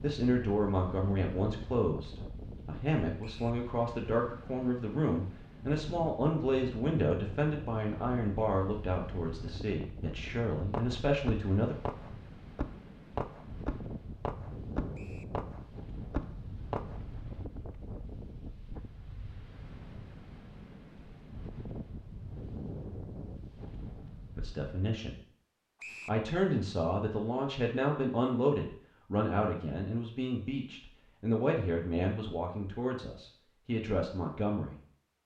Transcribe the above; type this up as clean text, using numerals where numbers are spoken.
This inner door Montgomery at once closed. A hammock was slung across the dark corner of the room, and a small unglazed window defended by an iron bar looked out towards the sea. Yet surely, and especially to another... its definition. I turned and saw that the launch had now been unloaded, run out again, and was being beached, and the white-haired man was walking towards us. He addressed Montgomery.